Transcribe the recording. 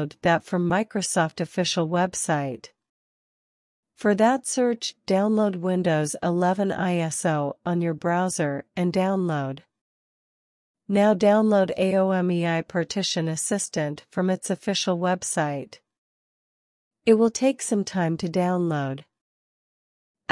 that from Microsoft official website. For that search, download Windows 11 ISO on your browser and download. Now download AOMEI Partition Assistant from its official website. It will take some time to download.